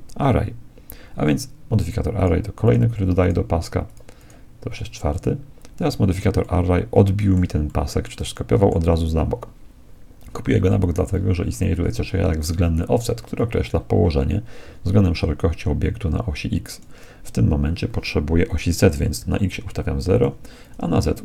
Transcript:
array. A więc modyfikator array to kolejny, który dodaję do paska. To już jest 4. Teraz modyfikator array odbił mi ten pasek, czy też skopiował od razu na bok. Kopiuję go na bok dlatego, że istnieje tutaj coś jak względny offset, który określa położenie względem szerokości obiektu na osi x. W tym momencie potrzebuję osi z, więc na x ustawiam 0, a na z